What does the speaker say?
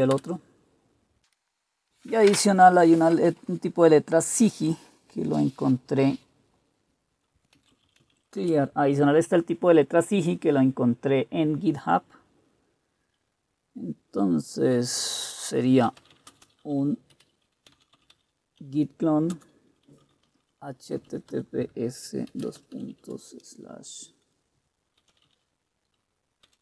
el otro. Y adicional hay un tipo de letra Sigi que lo encontré. Clear. Adicional está el tipo de letra Sigi que lo encontré en GitHub. Entonces sería un git clone https://